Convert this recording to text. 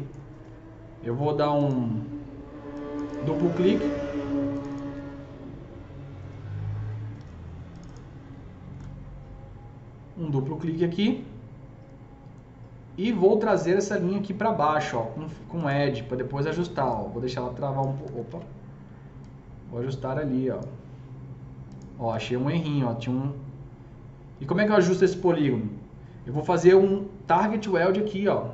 eu vou dar um duplo clique. Um duplo clique aqui. E vou trazer essa linha aqui para baixo, ó, com Edge, para depois ajustar, ó. Vou deixar ela travar um pouco. Opa. Vou ajustar ali, ó. Ó, achei um errinho, ó. Tinha um... E como é que eu ajusto esse polígono? Eu vou fazer um Target Weld aqui, ó.